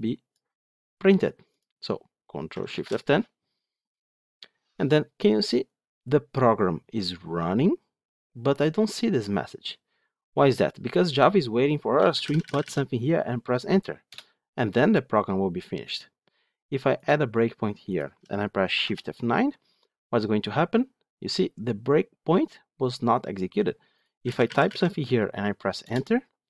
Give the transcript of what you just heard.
be printed. So Ctrl-Shift F10. And then can you see the program is running, but I don't see this message. Why is that? Because Java is waiting for us to input something here and press enter, and then the program will be finished. If I add a breakpoint here and I press Shift F9, what's going to happen? You see the breakpoint was not executed. If I type something here and I press enter,